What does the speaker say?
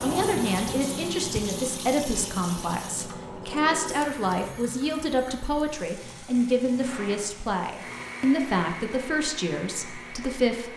On the other hand, it is interesting that this Oedipus complex, cast out of life, was yielded up to poetry and given the freest play, in the fact that the first years, to the 5th